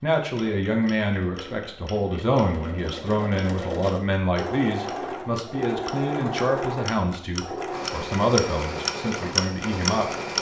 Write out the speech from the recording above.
Naturally, a young man who expects to hold his own when he is thrown in with a lot of men like these must be as clean and sharp as a hound's tooth, or some other fellow is simply going to eat him up.